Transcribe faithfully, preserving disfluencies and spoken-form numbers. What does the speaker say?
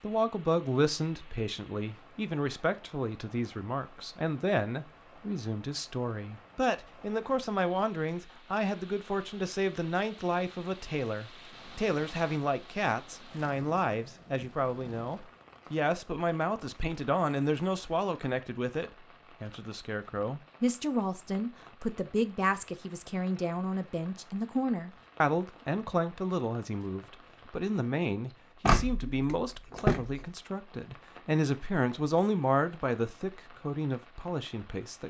The Woggle-Bug listened patiently, even respectfully, to these remarks, and then resumed his story. "But in the course of my wanderings I had the good fortune to save the ninth life of a tailor. Tailors having, like cats, nine lives, as you probably know." "Yes, but my mouth is painted on, and there's no swallow connected with it," answered the Scarecrow. Mister Ralston put the big basket he was carrying down on a bench in the corner. Rattled and clanked a little as he moved, but in the main he seemed to be most cleverly constructed, and his appearance was only marred by the thick coating of polishing paste that